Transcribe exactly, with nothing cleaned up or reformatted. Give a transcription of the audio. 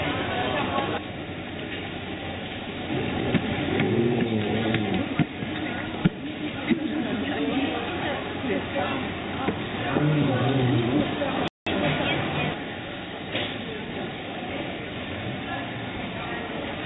(no speech)